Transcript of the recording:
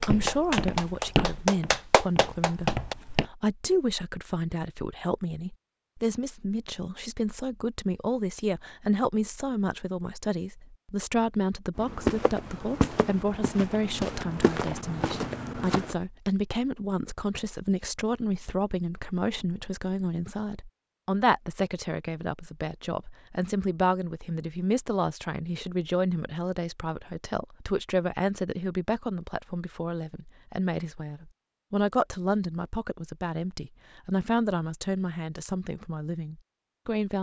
I'm sure I don't know what she could have meant, pondered Clorinda. I do wish I could find out if it would help me any. There's Miss Mitchell. She's been so good to me all this year and helped me so much with all my studies. Lestrade mounted the box, whipped up the horse, and brought us in a very short time to our destination. I did so, and became at once conscious of an extraordinary throbbing and commotion which was going on inside. On that, the secretary gave it up as a bad job, and simply bargained with him that if he missed the last train, he should rejoin him at Halliday's private hotel, to which Drebber answered that he would be back on the platform before 11, and made his way out of it. When I got to London, my pocket was about empty, and I found that I must turn my hand to something for my living. Greenvale